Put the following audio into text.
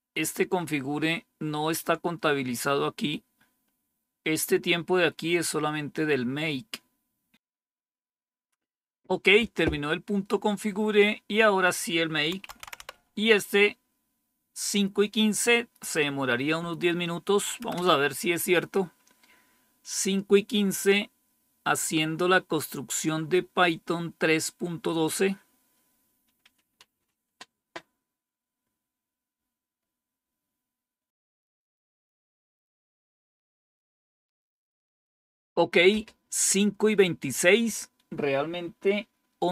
este configure no está contabilizado aquí. Este tiempo de aquí es solamente del make. Ok, terminó el punto configure y ahora sí el make. Y este 5:15 se demoraría unos 10 minutos. Vamos a ver si es cierto. 5:15 haciendo la construcción de Python 3.12. Ok, 5:26. Realmente